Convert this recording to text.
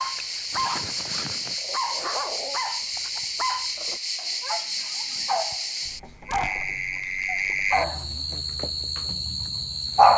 (no speech)